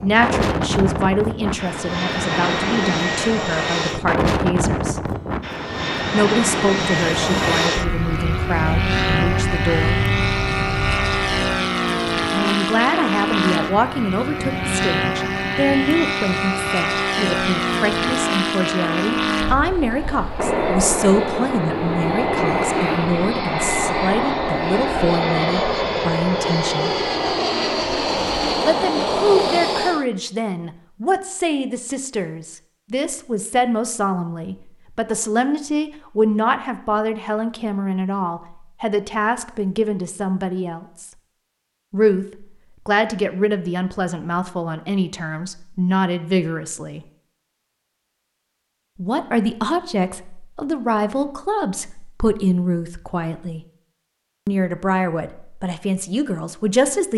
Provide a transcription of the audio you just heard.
Naturally, she was vitally interested in what was about to be done to her by the party of hazers. Nobody spoke to her as she glided through the moving crowd and reached the door. "I'm glad I happened to be out walking and overtook the stage," their new acquaintance said, with apparent frankness and cordiality. "I'm Mary Cox." It was so plain that Mary Cox ignored and slighted the little foreign lady by intention. "Let them prove their courage, then. What say the sisters?" This was said most solemnly, but the solemnity would not have bothered Helen Cameron at all had the task been given to somebody else. Ruth, glad to get rid of the unpleasant mouthful on any terms, nodded vigorously. "What are the objects of the rival clubs?" put in Ruth quietly. "Nearer to Briarwood, but I fancy you girls would just as